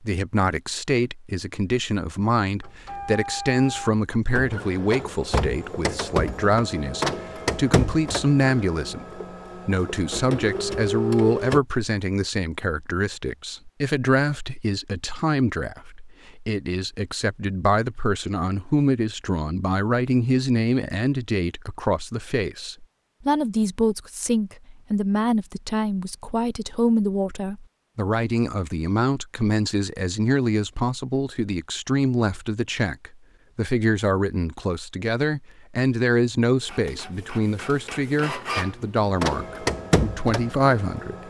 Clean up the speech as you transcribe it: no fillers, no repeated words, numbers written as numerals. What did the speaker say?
The hypnotic state is a condition of mind that extends from a comparatively wakeful state with slight drowsiness to complete somnambulism. No two subjects, as a rule, ever presenting the same characteristics. If a draft is a time draft, it is accepted by the person on whom it is drawn by writing his name and date across the face. None of these boats could sink, and the man of the time was quite at home in the water. The writing of the amount commences as nearly as possible to the extreme left of the check. The figures are written close together, and there is no space between the first figure and the dollar mark, $2,500.